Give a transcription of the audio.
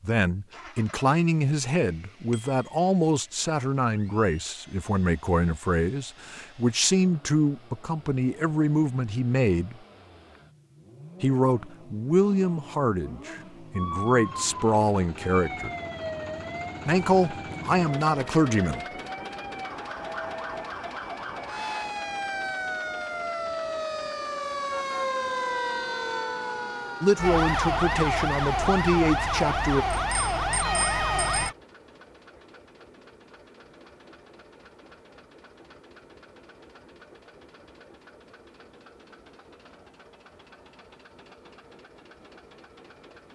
Then, inclining his head with that almost saturnine grace, if one may coin a phrase, which seemed to accompany every movement he made, he wrote William Hardage in great sprawling character. "Mankell, I am not a clergyman." Literal interpretation on the 28th chapter.